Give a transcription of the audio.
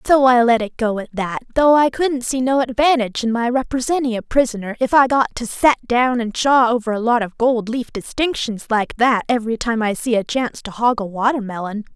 So I let it go at that, though I couldn't see no advantage in my representing a prisoner if I got to set down and chaw over a lot of gold leaf distinctions like that every time I see a chance to hog a watermelon.